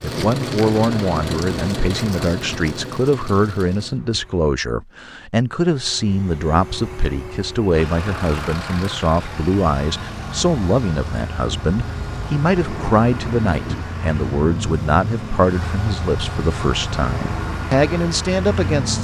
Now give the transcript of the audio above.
One forlorn wanderer then pacing the dark streets could have heard her innocent disclosure, and could have seen the drops of pity kissed away by her husband from the soft blue eyes, so loving of that husband, he might have cried to the night, and the words would not have parted from his lips for the first time. Hagen and stand up against